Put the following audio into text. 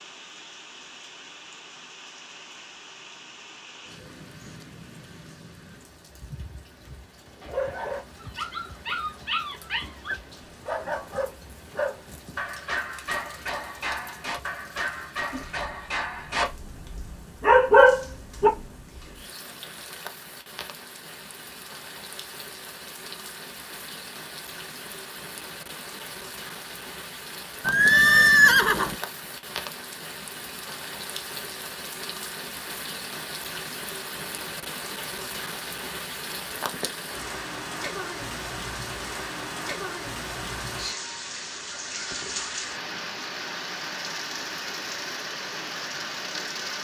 (no speech)